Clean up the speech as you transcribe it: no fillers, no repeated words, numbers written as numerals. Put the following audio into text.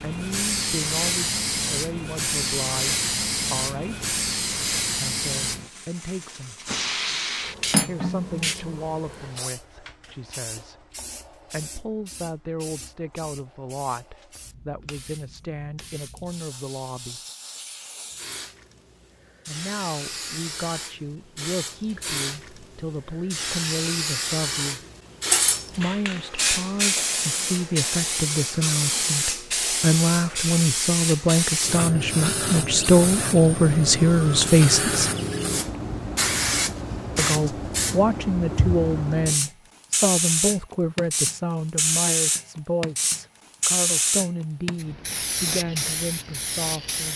I mean, they already want to oblige. Alright, I said, and take them. Here's something to wallop them with, she says, and pulls their old stick out of the lot that was in a stand in a corner of the lobby. And now we've got you, we'll keep you till the police can relieve us of you. Myers paused to see the effect of this announcement, and laughed when he saw the blank astonishment which stole over his hearers' faces. Watching the two old men, saw them both quiver at the sound of Myers' voice. Cardlestone, indeed, began to whimper softly.